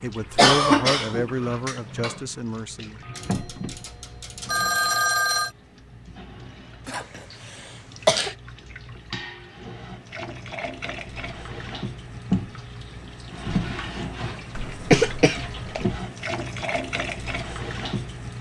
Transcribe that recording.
It would thrill the heart of every lover of justice and mercy.